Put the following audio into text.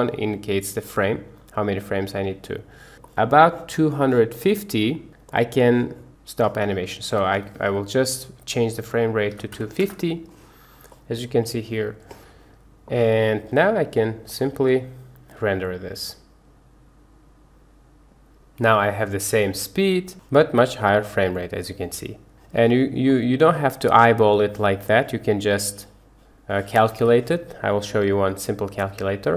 indicates the frame, how many frames I need to. About 250, I can stop animation. So I will just change the frame rate to 250, as you can see here. And now I can simply render this. Now I have the same speed, but much higher frame rate, as you can see. And you don't have to eyeball it like that. You can just calculate it. I will show you one simple calculator.